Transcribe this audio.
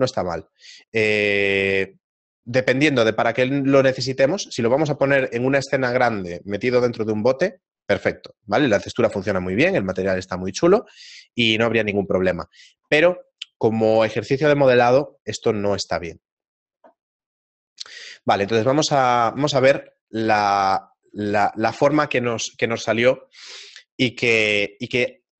no está mal. Dependiendo de para qué lo necesitemos, si lo vamos a poner en una escena grande metido dentro de un bote, perfecto, ¿vale? La textura funciona muy bien, el material está muy chulo y no habría ningún problema. Pero como ejercicio de modelado, esto no está bien. Vale, entonces vamos a ver la forma que nos salió y que